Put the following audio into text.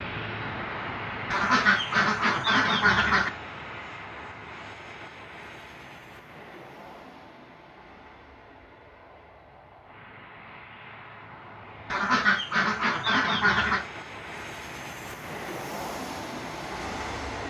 (no speech)